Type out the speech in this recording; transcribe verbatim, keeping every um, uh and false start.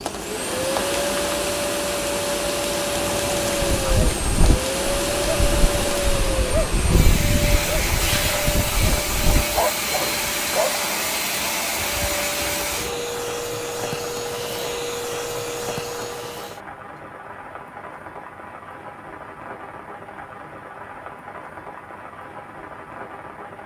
(no speech)